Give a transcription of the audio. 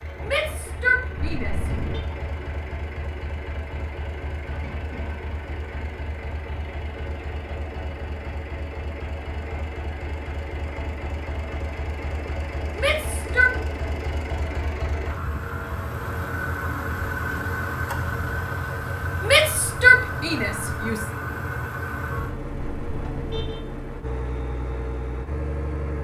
Mr. Venus! Mr. Venus, you...